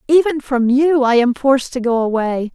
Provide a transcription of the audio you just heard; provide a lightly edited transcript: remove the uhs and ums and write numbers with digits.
Even from you I am forced to go away.